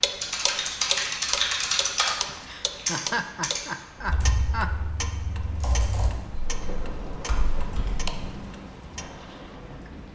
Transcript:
(no speech)